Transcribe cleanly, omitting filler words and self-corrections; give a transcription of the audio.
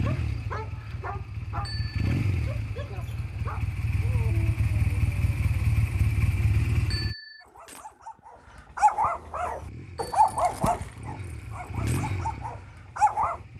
(no speech)